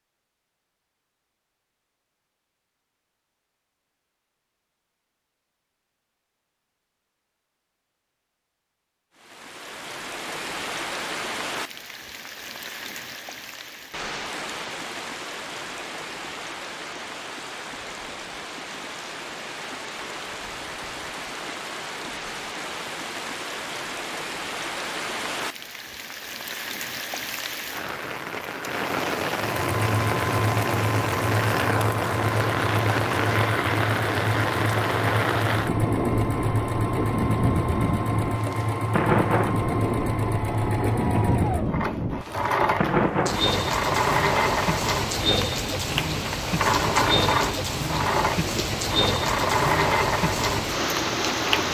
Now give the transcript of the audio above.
(no speech)